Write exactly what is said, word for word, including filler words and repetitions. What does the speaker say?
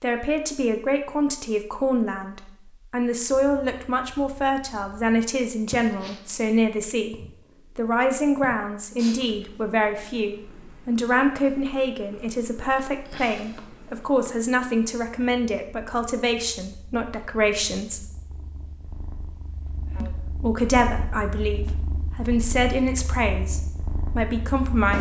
There appeared to be a great quantity of corn land, and the soil looked much more fertile than it is in general so near the sea. The rising grounds, indeed, were very few, and around Copenhagen it is a perfect plain, of course has nothing to recommend it but cultivation, not decorations. Or could ever, I believe, have been said in its praise, might be compromised